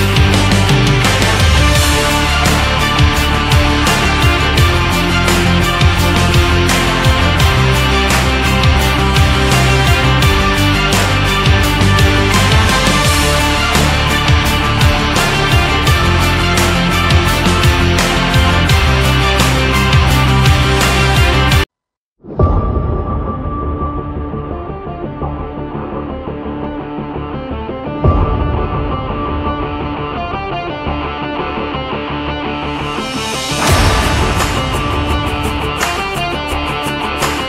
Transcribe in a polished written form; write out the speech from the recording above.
(no speech)